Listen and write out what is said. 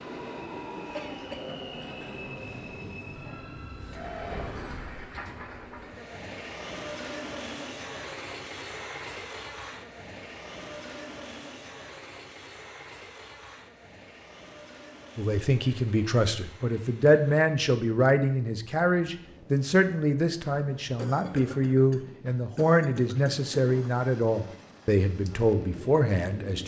Well, they think he can be trusted. But if a dead man shall be riding in his carriage, then certainly this time it shall not be for you, and the horn it is necessary not at all. They had been told beforehand as